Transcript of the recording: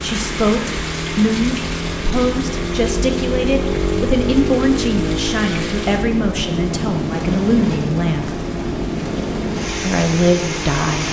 She spoke, moved, posed, gesticulated, with an inborn genius shining through every motion and tone like an illuminating lamp. Where I lived, died,